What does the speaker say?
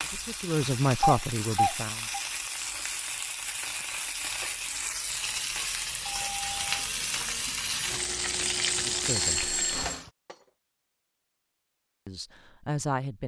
Particulars of my property will be found. As I had been